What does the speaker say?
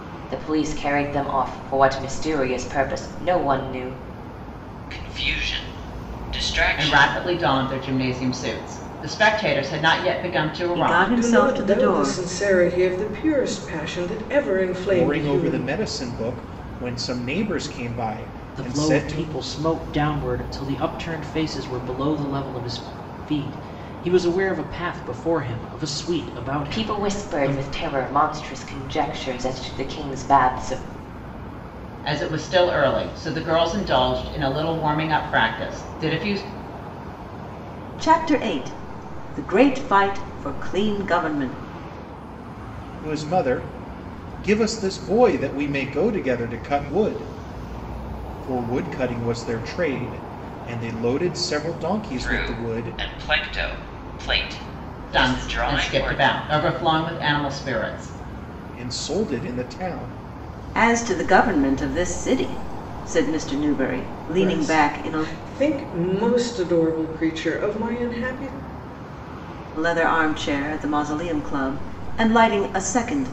The police carried them off for what mysterious purpose no one knew. Confusion. Distraction. And rapidly donned their gymnasium suits. The spectators had not yet begun to arrive. He got himself to the door. The sincerity of the purest passion that ever inflamed. Poring over the medicine book when some neighbors came by. The flow of people smoked downward until the upturned faces were below the level of his feet. He was aware of a path before him, of a suite about him. People whispered with terror monstrous conjectures as to the king's baths of... As it was still early, so the girls indulged in a little warming-up practice. Did a few... Chapter 8. The Great Fight for Clean Government. To his mother, "Give us this boy that we may go together to cut wood." For wood-cutting was their trade, and they loaded several donkeys with the wood. And plecto, plate, danced and skipped about, overflowing with animal spirits. And sold it in the town. "As to the government of this city," said Mr. Newberry, leaning back in a... Think, most adorable creature, of my unhappy... leather armchair at the Mausoleum Club, and lighting a second